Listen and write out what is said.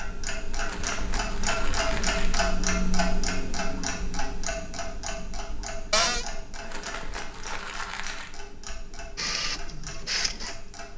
(no speech)